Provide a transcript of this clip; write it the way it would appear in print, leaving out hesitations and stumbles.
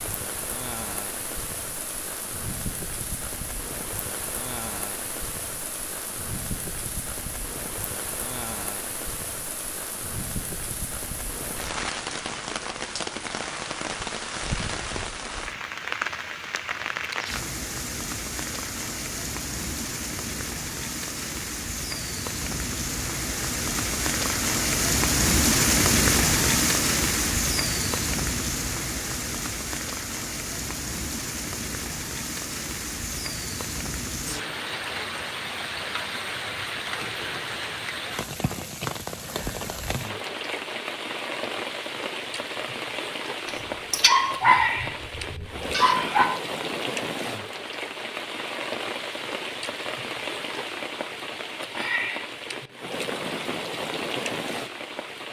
(no speech)